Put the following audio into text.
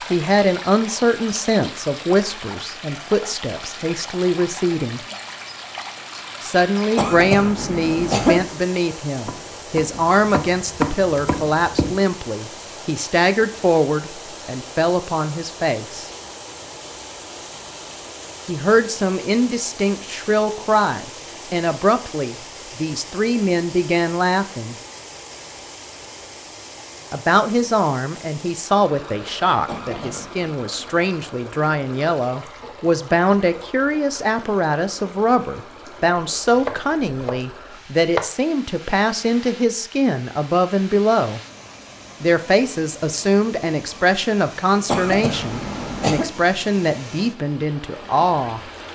He had an uncertain sense of whispers and footsteps hastily receding. Suddenly, Graham's knees bent beneath him. His arm against the pillar collapsed limply. He staggered forward and fell upon his face. He heard some indistinct shrill cry, and abruptly these three men began laughing. About his arm, and he saw with a shock that his skin was strangely dry and yellow, was bound a curious apparatus of rubber, bound so cunningly that it seemed to pass into his skin above and below. Their faces assumed an expression of consternation, an expression that deepened into awe